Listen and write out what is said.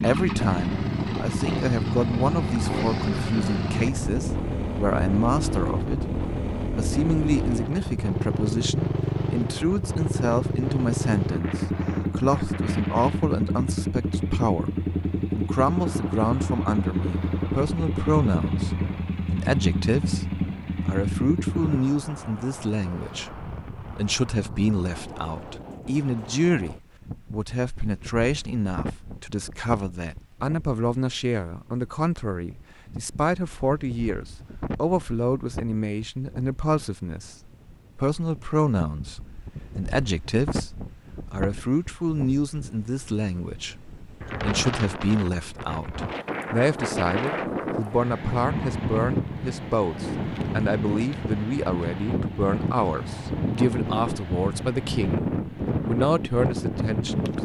Every time, I think I have got one of these 4 confusing cases where I am master of it. A seemingly insignificant preposition intrudes itself into my sentence, clothed with an awful and unsuspected power, and crumbles the ground from under me. Personal pronouns and adjectives are a fruitful nuisance in this language, and should have been left out. Even a jury would have penetration enough to discover that. Anna Pavlovna Scherer, on the contrary, despite her 40 years, overflowed with animation and impulsiveness. Personal pronouns and adjectives are a fruitful nuisance in this language, and should have been left out. They have decided that Bonaparte has burned his boats, and I believe that we are ready to burn ours, given afterwards by the king, who now turned his attention to